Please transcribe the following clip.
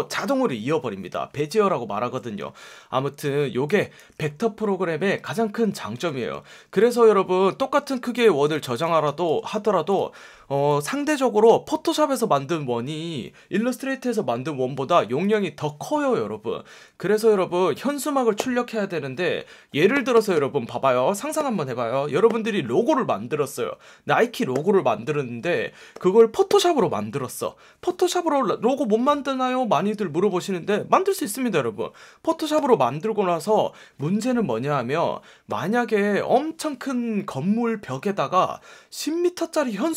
자동으로 이어버립니다. 배제어라고 말하거든요. 아무튼 요게 벡터 프로그램의 가장 큰 장점이에요. 그래서 여러분 똑같은 크기의 원을 저장하더라도 상대적으로 포토샵에서 만든 원이 일러스트레이터에서 만든 원보다 용량이 더 커요, 여러분. 그래서 여러분 현수막을 출력해야 되는데, 예를 들어서 여러분 봐봐요. 상상 한번 해봐요. 여러분들이 로고를 만들었어요. 나이키 로고를 만들었는데 그걸 포토샵으로 만들었어. 포토샵으로 로고 못 만드나요? 많이들 물어보시는데 만들 수 있습니다, 여러분. 포토샵으로 만들고 나서 문제는 뭐냐 하면, 만약에 엄청 큰 건물 벽에다가 10m짜리